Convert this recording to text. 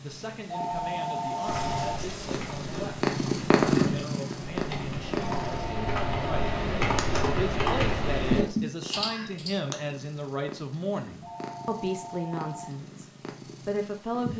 The second in command of the army at this left, general commanding-in-chief. Right. His place, that is assigned to him as in the rites of mourning. Oh, beastly nonsense. But if a fellow